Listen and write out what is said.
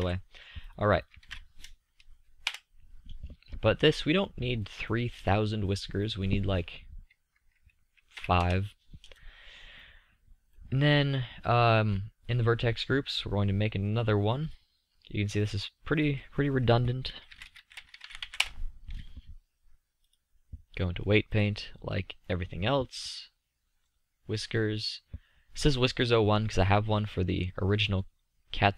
way. Alright. But this, we don't need 3,000 whiskers, we need like 5. And then, in the vertex groups, we're going to make another one. You can see this is pretty redundant. Go into weight paint, like everything else. Whiskers. It says Whiskers 01 because I have one for the original cat